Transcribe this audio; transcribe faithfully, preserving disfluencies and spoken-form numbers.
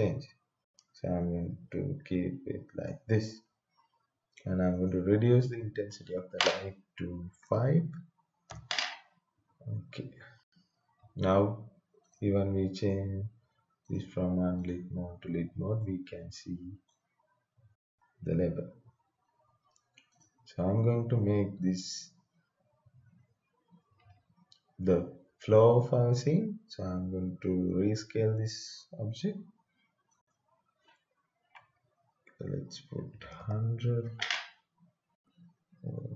change. So I'm going to keep it like this, and I'm going to reduce the intensity of the light to five. Okay, now even we change this from unlit mode to lit mode, we can see the label. So I'm going to make this the flow of our scene. So I'm going to rescale this object. Let's put one hundred.